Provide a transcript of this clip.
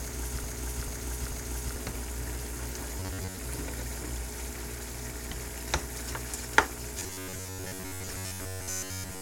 (no speech)